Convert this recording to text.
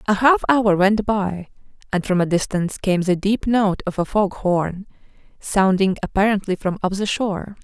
A half-hour went by, and from a distance came the deep note of a foghorn, sounding apparently from up the shore.